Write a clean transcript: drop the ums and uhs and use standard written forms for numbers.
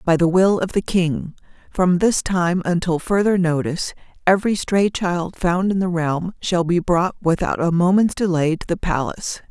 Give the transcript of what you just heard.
by the will of the king. From this time until further notice, every stray child found in the realm shall be brought without a moment's delay to the palace.